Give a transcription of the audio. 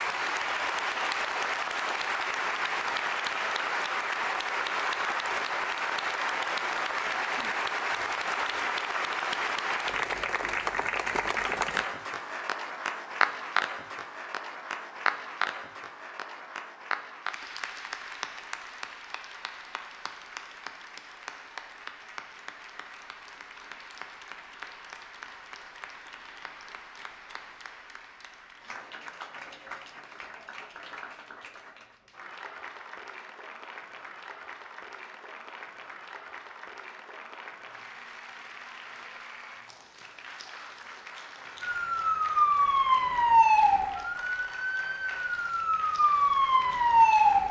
(no speech)